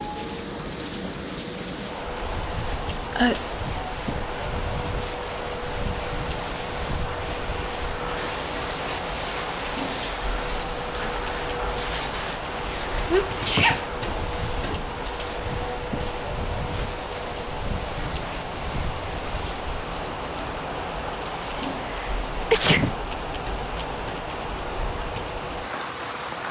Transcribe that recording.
(no speech)